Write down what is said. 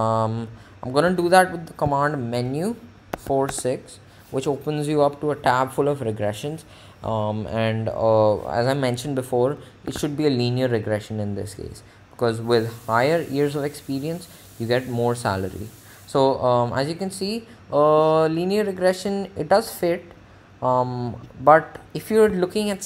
I'm going to do that with the command menu 46, which opens you up to a tab full of regressions. As I mentioned before, it should be a linear regression in this case, because with higher years of experience you get more salary. So as you can see, linear regression, it does fit, but if you're looking at